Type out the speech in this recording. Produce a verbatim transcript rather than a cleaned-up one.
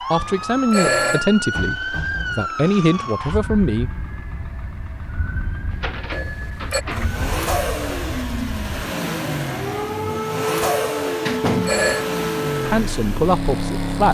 After examining it attentively, without any hint whatever from me, Hanson pull up opposite flat